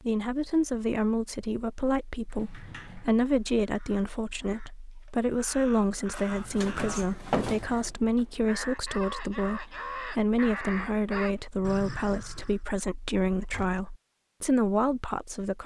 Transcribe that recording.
The inhabitants of the Emerald City were polite people, and never jeered at the unfortunate, but it was so long since they had seen a prisoner that they cast many curious looks towards the boy, and many of them hurried away to the royal palace to be present during the trial. It's in the wild parts of the